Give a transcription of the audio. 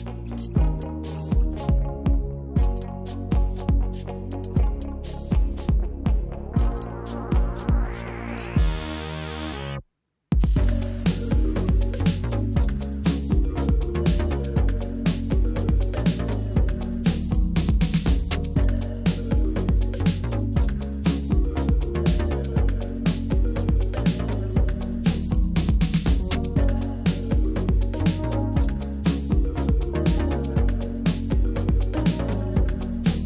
(no speech)